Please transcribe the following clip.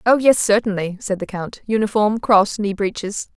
"Oh yes, certainly," said the Count. "Uniform, cross, knee breeches."